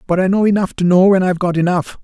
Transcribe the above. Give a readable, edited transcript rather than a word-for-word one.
but I know enough to know when I've got enough.